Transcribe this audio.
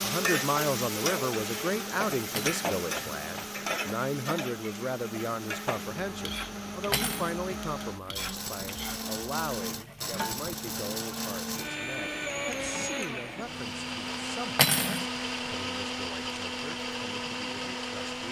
100 miles on the river was a great outing for this village lad. 900 was rather beyond his comprehension, although he finally compromised by allowing that we might be going as far as Cincinnati. I've seen a reference to somewhere.